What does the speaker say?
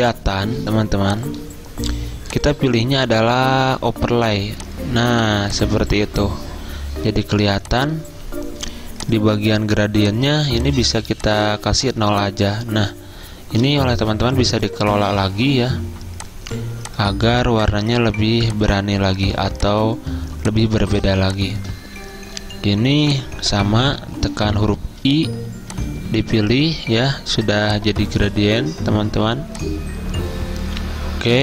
kelihatan teman-teman, kita pilihnya adalah overlay. Nah seperti itu, jadi kelihatan di bagian gradiennya. Ini bisa kita kasih 0 aja. Nah ini oleh teman-teman bisa dikelola lagi ya, agar warnanya lebih berani lagi atau lebih berbeda lagi. Ini sama, tekan huruf I, dipilih ya, sudah jadi gradien teman-teman.